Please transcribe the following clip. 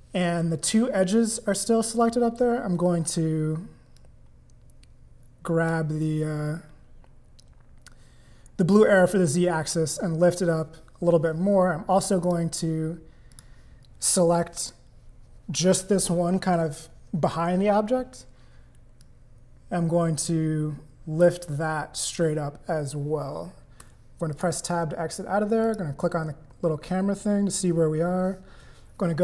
and the two edges are still selected up there, I'm going to grab the blue arrow for the z-axis and lift it up a little bit more. I'm also going to select just this one kind of behind the object. I'm going to lift that straight up as well. I'm going to press tab to exit out of there. I'm going to click on the little camera thing to see where we are.